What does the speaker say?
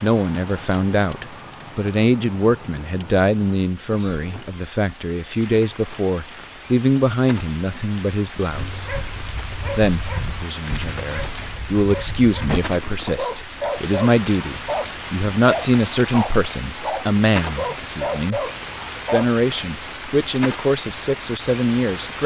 No one ever found out, but an aged workman had died in the infirmary of the factory a few days before, leaving behind him nothing but his blouse. "Then," resumed Javert, "you will excuse me if I persist. It is my duty. You have not seen a certain person, a man, this evening." Veneration, which in the course of 6 or 7 years